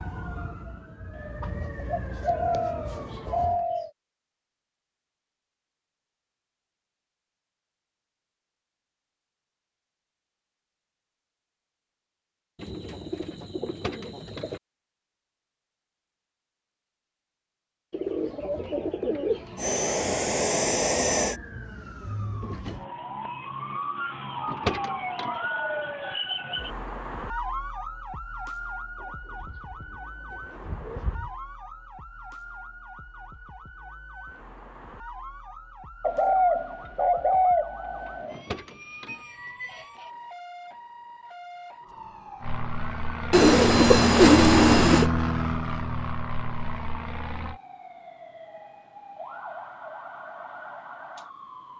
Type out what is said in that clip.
(no speech)